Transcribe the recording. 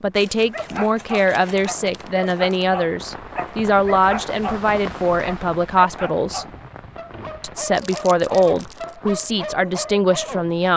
but they take more care of their sick than of any others. These are lodged and provided for in public hospitals, set before the old, whose seats are distinguished from the young.